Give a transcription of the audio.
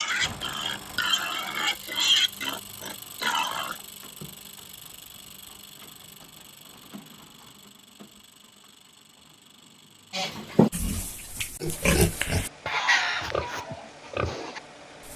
(no speech)